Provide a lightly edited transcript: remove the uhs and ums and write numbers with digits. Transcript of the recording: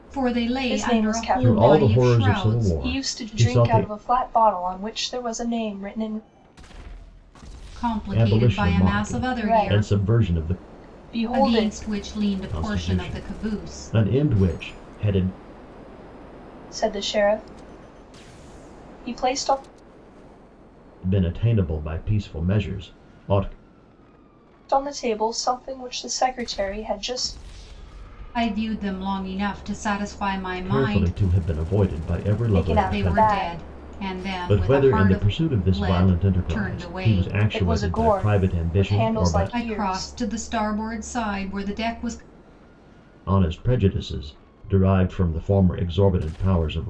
For they lay under a whole body of shrouds. He used to drink out of a flat bottle on which there was a name written in... Complicated by a mass of other years, and subversion of the... against which leaned a portion of the caboose. An end which headed... said the sheriff. He placed all... been attainable by peaceful measures, ought... on the table something which the secretary had just... I viewed them long enough to satisfy my mind to have been avoided by every lover. They were dead, and then, but whether in the pursuit of this violent enterprise he was actuated by private ambition or by... I crossed to the starboard side where the deck was... honest prejudices derived from the former exorbitant powers of...